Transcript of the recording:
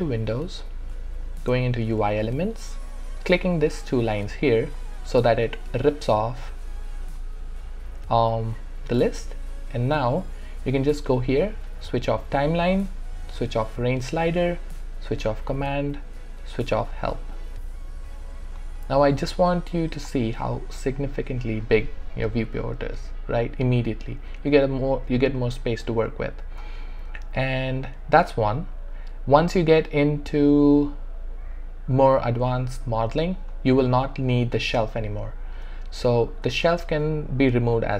Windows, going into UI elements, clicking these two lines here so that it rips off the list, and now you can just go here, switch off timeline, switch off range slider, switch off command, switch off help. Now I just want you to see how significantly big your viewport is, right? Immediately you get more space to work with, and that's one. Once you get into more advanced modeling, you will not need the shelf anymore. So the shelf can be removed as